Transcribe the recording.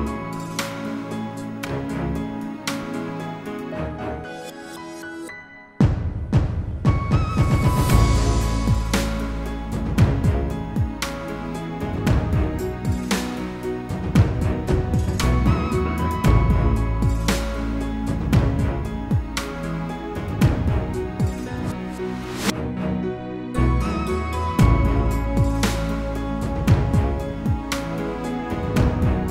(no speech)